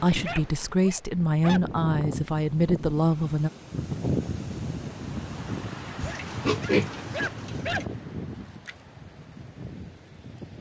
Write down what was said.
I should be disgraced in my own eyes if I admitted the love of another.